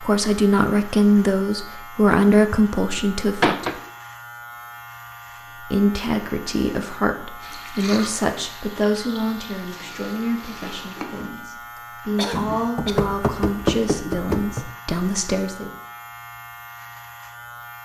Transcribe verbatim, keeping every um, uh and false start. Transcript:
Of course, I do not reckon those who are under a compulsion to affect integrity of heart, and there is such, but those who volunteer an extraordinary profession of holiness, being all the while conscious villains, down the stairs they